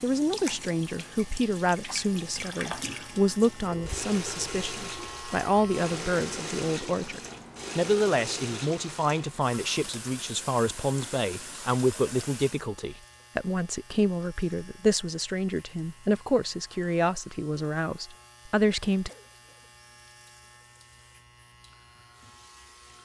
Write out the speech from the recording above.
There was another stranger who Peter Rabbit soon discovered was looked on with some suspicion by all the other birds of the old orchard. Nevertheless, it was mortifying to find that ships had reached as far as Pond's Bay, and with but little difficulty. At once it came over Peter that this was a stranger to him, and of course his curiosity was aroused. Others came to